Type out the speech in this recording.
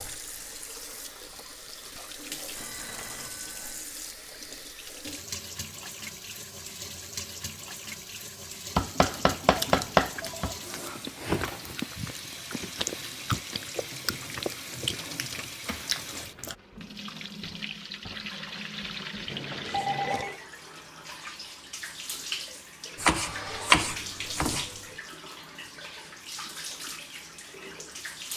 (no speech)